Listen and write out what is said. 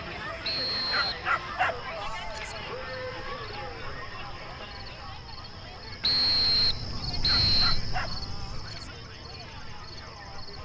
(no speech)